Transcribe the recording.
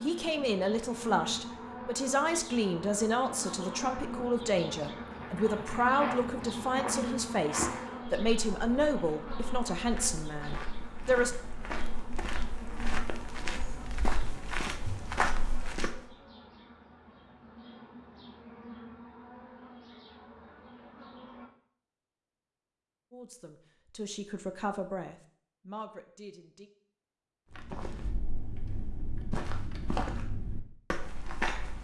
He came in a little flushed, but his eyes gleamed as in answer to the trumpet call of danger, and with a proud look of defiance on his face that made him a noble, if not a handsome man. There is... towards them till she could recover breath. Margaret did indeed.